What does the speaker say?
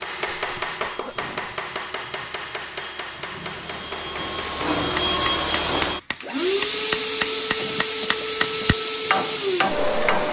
(no speech)